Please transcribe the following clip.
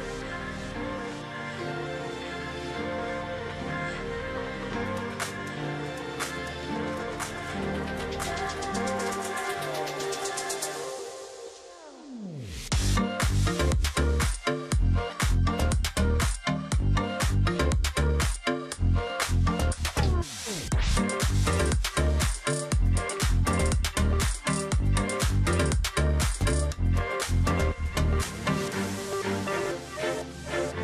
(no speech)